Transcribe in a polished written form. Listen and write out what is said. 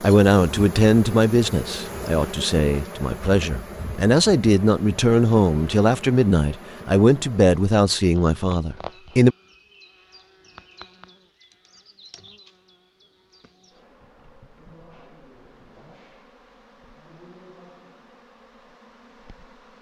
I went out to attend to my business, I ought to say to my pleasure, and as I did not return home till after midnight, I went to bed without seeing my father.